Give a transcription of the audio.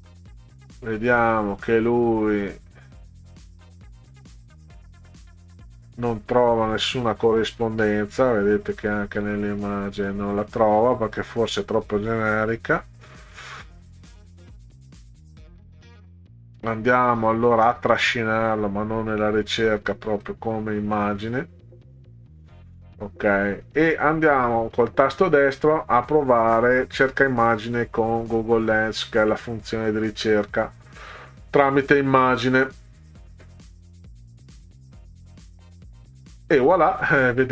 Vediamo che lui non trova nessuna corrispondenza, vedete che anche nell'immagine non la trova perché forse è troppo generica. Andiamo allora a trascinarlo, ma non nella ricerca, proprio come immagine. Ok, e andiamo col tasto destro a provare cerca immagine con Google Lens, che è la funzione di ricerca tramite immagine. E voilà,